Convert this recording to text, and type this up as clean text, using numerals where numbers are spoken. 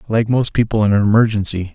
Like most people in an emergency,